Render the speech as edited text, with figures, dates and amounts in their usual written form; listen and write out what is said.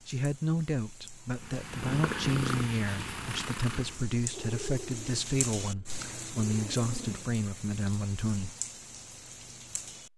She had no doubt but that the violent change in the air which the tempest produced had affected this fatal one on the exhausted frame of Madame Montoni.